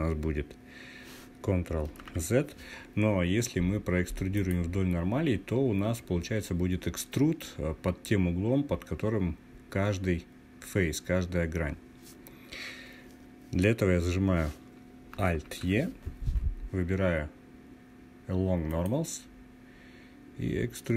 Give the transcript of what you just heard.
у нас будет Ctrl-Z. Но если мы проэкструдируем вдоль нормалей, то у нас, получается, будет экструд под тем углом, под которым каждый фейс, каждая грань. Для этого я зажимаю Alt-E, выбираю Along Normals и экструдирую.